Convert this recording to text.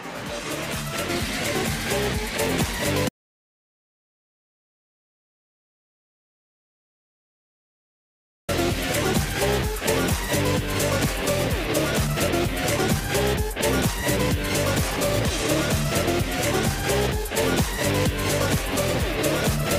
(no speech)